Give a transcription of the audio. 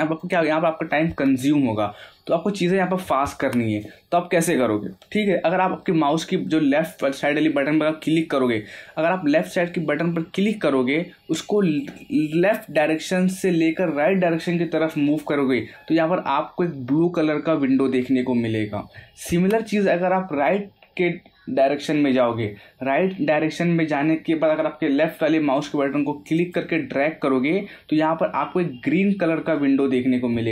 अब आपको क्या, यहाँ पर आपका टाइम कंज्यूम होगा, तो आपको चीज़ें यहाँ पर फास्ट करनी है, तो आप कैसे करोगे? ठीक है, अगर आप आपके माउस की जो लेफ्ट साइड वाली बटन पर आप क्लिक करोगे, अगर आप लेफ्ट साइड की बटन पर क्लिक करोगे, उसको लेफ्ट डायरेक्शन से लेकर राइट डायरेक्शन की तरफ मूव करोगे, तो यहाँ पर आपको एक ब्लू कलर का विंडो देखने को मिलेगा। सिमिलर चीज़ अगर आप राइट के डायरेक्शन में जाओगे, राइट डायरेक्शन में जाने के बाद अगर आपके लेफ्ट वाले माउस के बटन को क्लिक करके ड्रैग करोगे, तो यहाँ पर आपको एक ग्रीन कलर का विंडो देखने को मिलेगा।